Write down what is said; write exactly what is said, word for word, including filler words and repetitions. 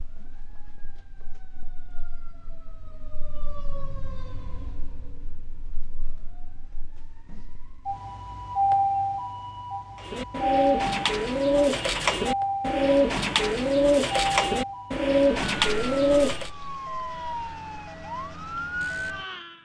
(no speech)